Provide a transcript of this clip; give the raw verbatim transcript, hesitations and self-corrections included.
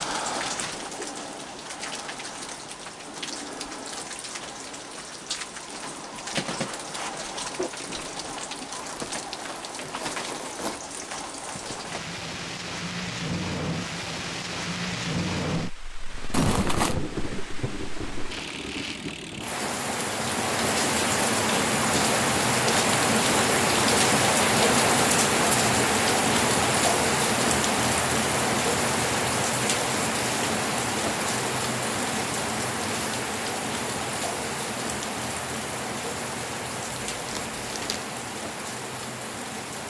(no speech)